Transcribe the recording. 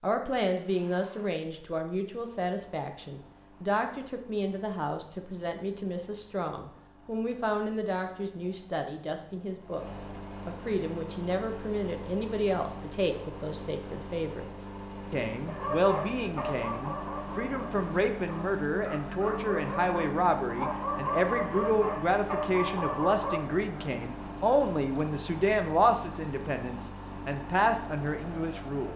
Our plans being thus arranged to our mutual satisfaction, the Doctor took me into the house to present me to Mrs. Strong, whom we found in the Doctor's new study, dusting his books, a freedom which he never permitted anybody else to take with those sacred favorites. Came, well-being came, freedom from rape and murder and torture and highway robbery, and every brutal gratification of lust and greed came only when the Sudan lost its independence and passed under English rule.